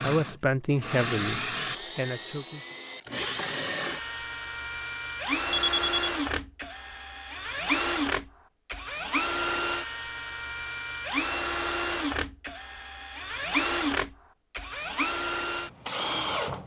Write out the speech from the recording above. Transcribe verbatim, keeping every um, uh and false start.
I was panting heavily, and a choking